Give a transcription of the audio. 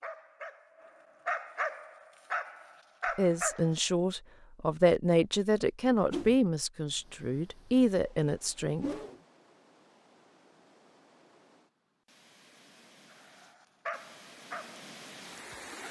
is, in short, of that nature that it cannot be misconstrued, either in its strength